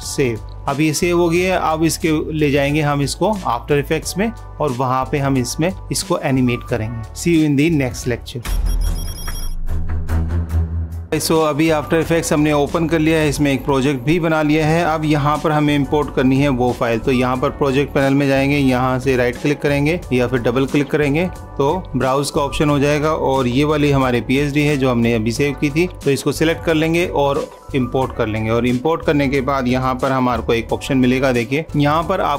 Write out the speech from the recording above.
Save. अब ये save हो गया है। अब इसके ले जाएंगे हम इसको आफ्टर इफेक्ट्स में और वहां पे हम इसको एनिमेट करेंगे। सी you in the next lecture. सो अभी आफ्टर इफेक्ट्स हमने ओपन कर लिया है, इसमें एक प्रोजेक्ट भी बना लिया है। अब यहाँ पर हमें इंपोर्ट करनी है वो फाइल। तो यहाँ पर प्रोजेक्ट पैनल में जाएंगे, यहाँ से राइट क्लिक करेंगे या फिर डबल क्लिक करेंगे तो ब्राउज का ऑप्शन हो जाएगा और ये वाली हमारी PSD है जो हमने अभी सेव की थी। तो इसको सिलेक्ट कर लेंगे और इंपोर्ट कर लेंगे और इंपोर्ट करने के बाद यहाँ पर हमारे को एक ऑप्शन मिलेगा। देखिए यहाँ पर